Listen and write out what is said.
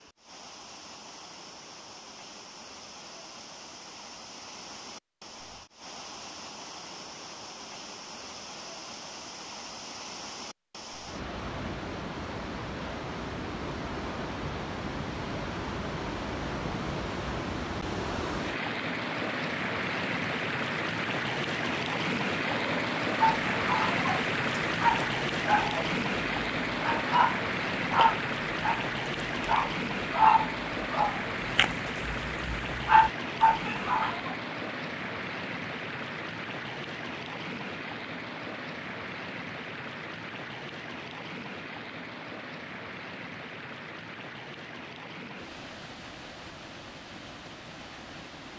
(no speech)